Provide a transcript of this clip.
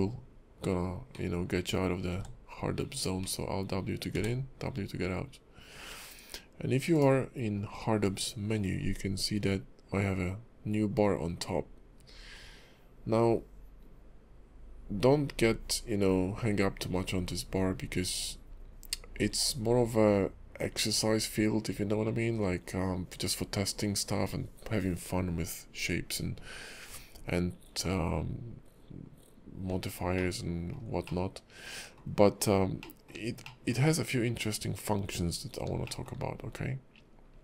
gonna, you know, get you out of the hard depth zone. So I'll W to get in, W to get out. And if you are in hard depth menu, you can see that I have a new bar on top. Now, don't get, you know, hang up too much on this bar, because it's more of a exercise field, if you know what I mean, like just for testing stuff and having fun with shapes and modifiers and whatnot. But it has a few interesting functions that I want to talk about. Okay,